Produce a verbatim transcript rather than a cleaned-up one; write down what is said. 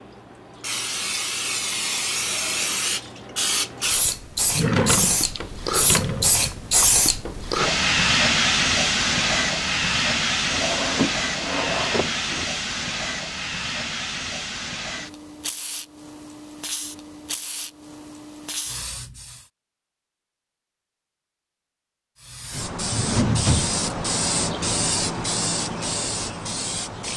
(no speech)